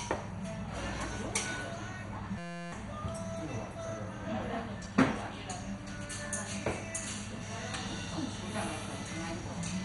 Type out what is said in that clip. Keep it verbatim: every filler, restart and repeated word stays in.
(no speech)